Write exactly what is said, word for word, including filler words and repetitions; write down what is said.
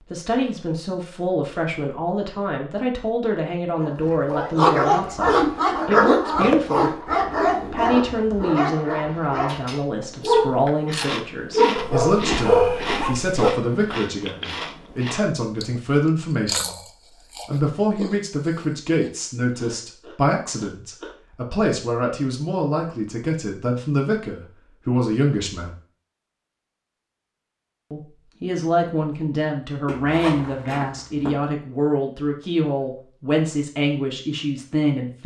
The study has been so full of freshmen all the time that I told her to hang it on the door and let them go outside. It works beautifully. Patty turned the leaves and ran her eye down the list of sprawling signatures. It's lunchtime. He set off for the vicarage again, intent on getting further information. And before he reached the vicarage gates, noticed, by accident, a place whereat he was more likely to get it than from the vicar, who was a youngish man. He is like one condemned to harangue the vast, idiotic world through a keyhole, whence this anguish issues thin and